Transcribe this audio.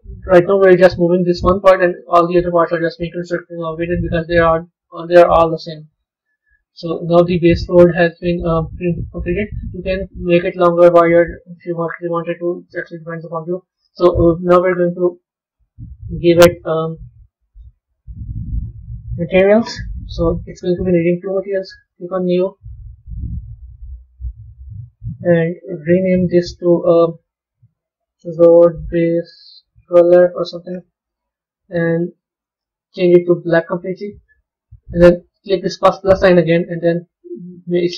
right now we're just moving this one part, and all the other parts are just being constructed and elevated because they are all the same. So now the base load has been completed. You can make it longer wired if you wanted to. It actually depends upon you. So now we're going to give it materials. So it's going to be needing 2 materials. Click on new and rename this to road base color or something, and change it to black completely, and then click this plus sign again, and then